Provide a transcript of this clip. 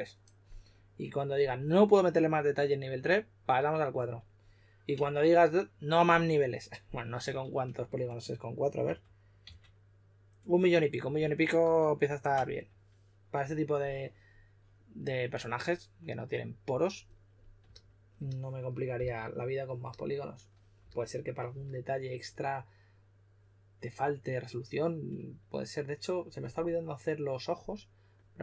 Y cuando digas no puedo meterle más detalle en nivel 3, pasamos al 4. Y cuando digas no más niveles, bueno, no sé con cuántos polígonos es, con 4, a ver. 1 millón y pico empieza a estar bien. Para este tipo de personajes que no tienen poros, no me complicaría la vida con más polígonos. Puede ser que para algún detalle extra te falte resolución. Puede ser, de hecho, se me está olvidando hacer los ojos.